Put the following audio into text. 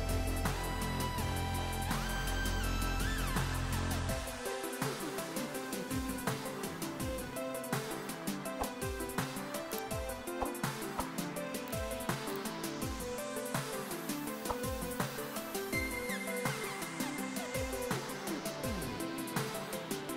(no speech)